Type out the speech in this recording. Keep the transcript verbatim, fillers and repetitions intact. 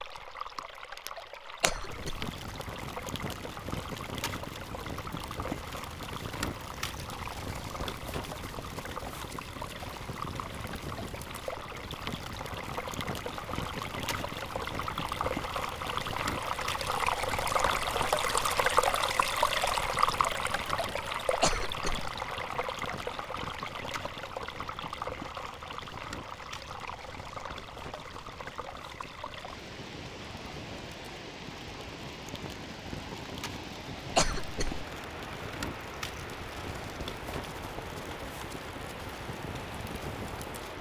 (no speech)